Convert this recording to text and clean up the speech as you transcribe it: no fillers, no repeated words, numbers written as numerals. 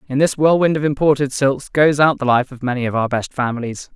In this whirlwind of imported silks goes out the life of many of our best families.